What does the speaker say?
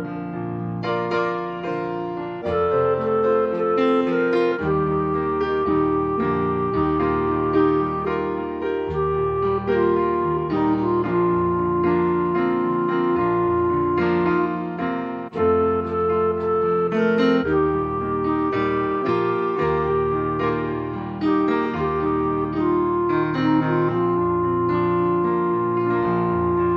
(no speech)